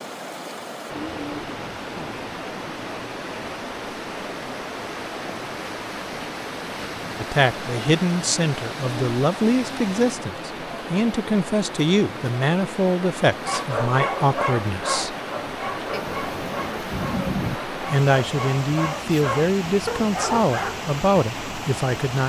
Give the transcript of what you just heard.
Attack the hidden center of the loveliest existence, and to confess to you the manifold effects of my awkwardness. And I should indeed feel very disconsolate about it if I could not